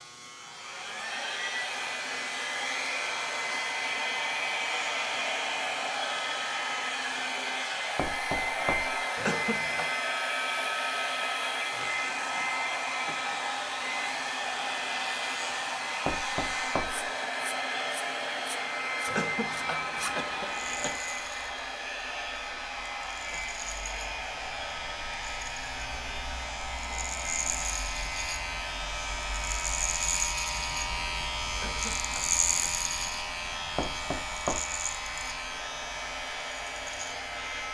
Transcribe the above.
(no speech)